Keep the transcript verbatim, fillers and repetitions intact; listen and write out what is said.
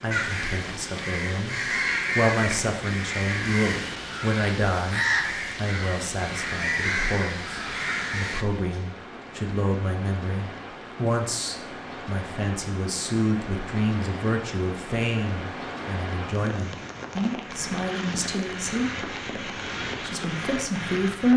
I can take the supper alone. While my suffering shall endure, when I die, I am well satisfied that abhorrence and opprobrium should load my memory. Once my fancy was soothed with dreams of virtue, of fame, and of enjoyment. And, smiling mysteriously, she's been fixing food for